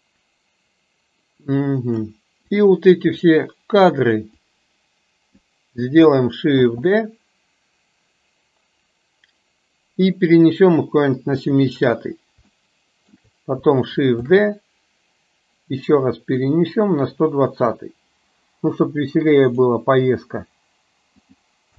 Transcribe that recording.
Угу. И вот эти все кадры сделаем Shift-D и перенесем их куда-нибудь на 70-й. Потом Shift-D, еще раз перенесем на 120-й. Ну, чтобы веселее была поездка.